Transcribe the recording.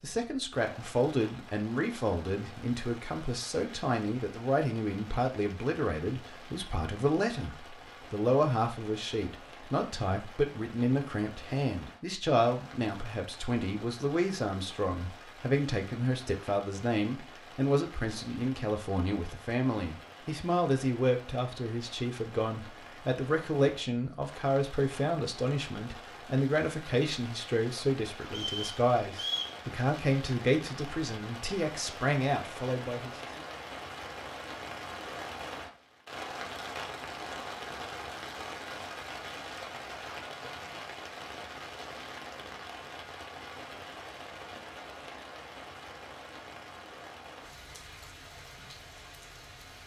The second scrap folded and refolded into a compass so tiny that the writing had been partly obliterated was part of a letter, the lower half of a sheet, not typed but written in the cramped hand. This child, now perhaps 20, was Louise Armstrong, having taken her stepfather's name, and was at present in California with the family. He smiled as he worked after his chief had gone, at the recollection of Kara's profound astonishment and the gratification he strove so desperately to disguise. The car came to the gates of the prison and Tiak sprang out, followed by his...